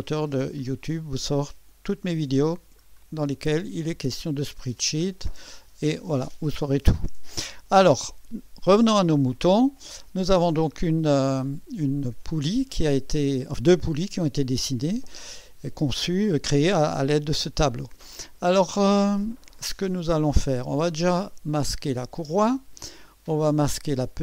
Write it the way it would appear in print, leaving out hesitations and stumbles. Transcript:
de YouTube vous sort toutes mes vidéos dans lesquelles il est question de spreadsheet, et voilà, vous saurez tout. Alors, revenons à nos moutons. Nous avons donc une poulie qui a été, deux poulies qui ont été dessinées et conçues, créées à l'aide de ce tableau. Alors, ce que nous allons faire, on va déjà masquer la courroie, on va masquer la